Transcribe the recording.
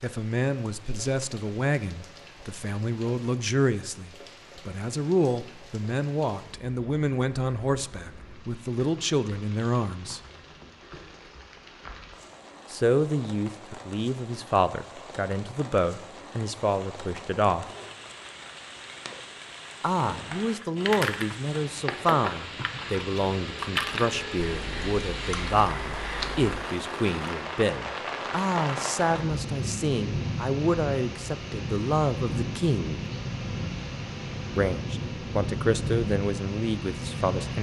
If a man was possessed of a wagon, the family rode luxuriously, but as a rule, the men walked and the women went on horseback, with the little children in their arms. So the youth took leave of his father, got into the boat, and his father pushed it off. "Ah, who is the lord of these meadows so fine? They belong to King Thrushbeard, and would have been thine, if his queen would been. Ah, sad must I sing, I would I accepted the love of the king." Ranged, Monte Cristo then was in league with his father's